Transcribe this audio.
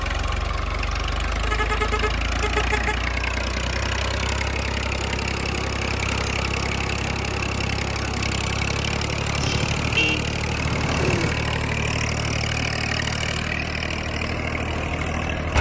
(no speech)